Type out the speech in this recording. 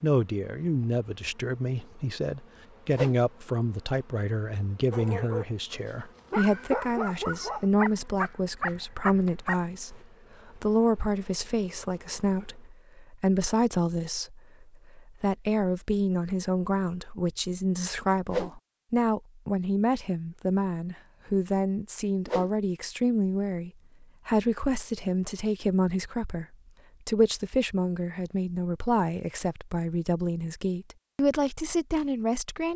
"No, dear, you never disturb me," he said, getting up from the typewriter and giving her his chair. He had thick eyelashes, enormous black whiskers, prominent eyes, the lower part of his face like a snout, and besides all this, that air of being on his own ground, which is indescribable. Now, when he met him, the man, who then seemed already extremely weary, had requested him to take him on his crupper, to which the fishmonger had made no reply except by redoubling his gait. "You would like to sit down and rest, Granny?"